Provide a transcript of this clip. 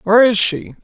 Where is she?